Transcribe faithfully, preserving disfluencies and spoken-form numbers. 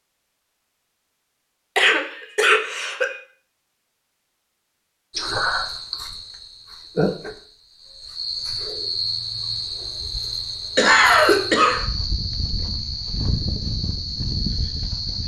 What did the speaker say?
(no speech)